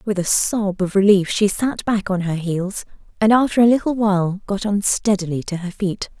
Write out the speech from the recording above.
With a sob of relief, she sat back on her heels, and after a little while got unsteadily to her feet.